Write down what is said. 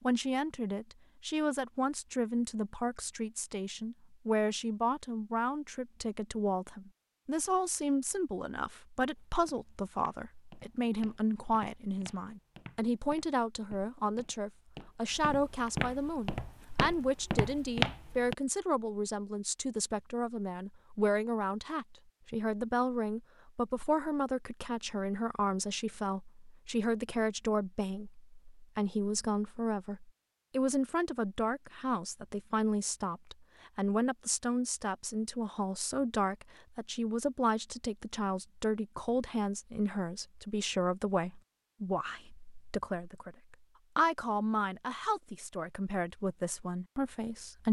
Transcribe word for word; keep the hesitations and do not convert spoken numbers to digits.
When she entered it, she was at once driven to the Park Street station, where she bought a round-trip ticket to Waltham. This all seemed simple enough, but it puzzled the father. It made him unquiet in his mind, and he pointed out to her, on the turf, a shadow cast by the moon, and which did indeed bear a considerable resemblance to the spectre of a man wearing a round hat. She heard the bell ring, but before her mother could catch her in her arms as she fell, she heard the carriage door bang, and he was gone forever. It was in front of a dark house that they finally stopped, and went up the stone steps into a hall so dark that she was obliged to take the child's dirty, cold hands in hers to be sure of the way. "Why," declared the critic, "I call mine a healthy story compared with this one." Her face, and